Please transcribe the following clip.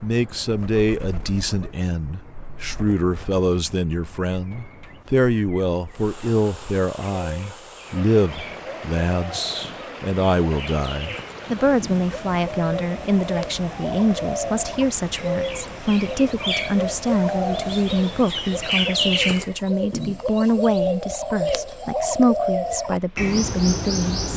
Make someday a decent end, shrewder fellows than your friend. Fare you well, for ill fare I. Live, lads, and I will die. The birds, when they fly up yonder, in the direction of the angels, must hear such words, find it difficult to understand were we to read in the book these conversations which are made to be borne away and dispersed, like smoke wreaths by the breeze beneath the leaves.